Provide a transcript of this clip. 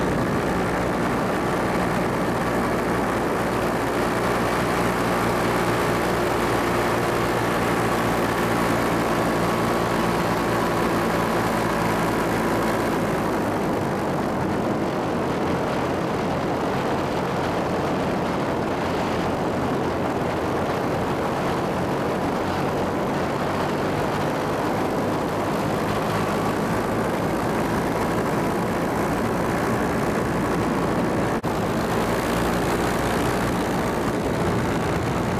(no speech)